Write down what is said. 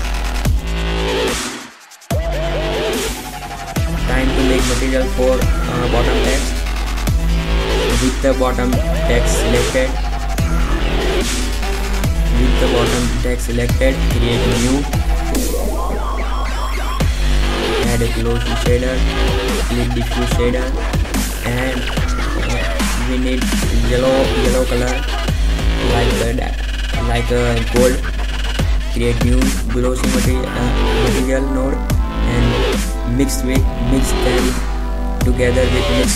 Time to make material for bottom text. With the bottom text selected, create new, add a close shader, click diffuse shader, and we need yellow color like gold. Create new glossy material node and mix them together with mix